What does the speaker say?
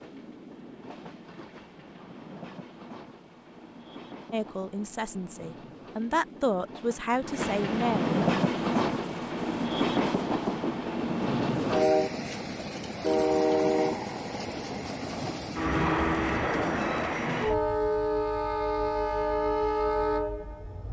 Incessancy, and that thought was how to save Mary.